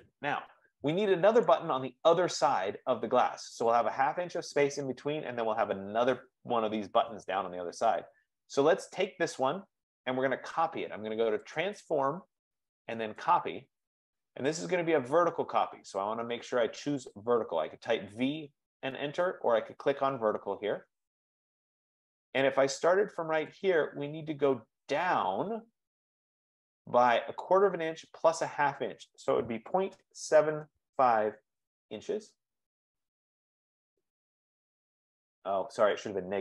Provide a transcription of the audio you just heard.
Now, we need another button on the other side of the glass. So we'll have a 1/2 inch of space in between, and then we'll have another one of these buttons down on the other side. So let's take this one and we're going to copy it. I'm going to go to transform and then copy. And this is going to be a vertical copy. So I want to make sure I choose vertical. I could type V and enter, or I could click on vertical here. And if I started from right here, we need to go down by 1/4 inch plus a 1/2 inch. So it would be 0.75 inches. Oh, sorry, it should have been negative.